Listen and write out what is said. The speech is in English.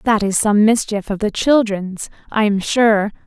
That is some mischief of the children's, I am sure,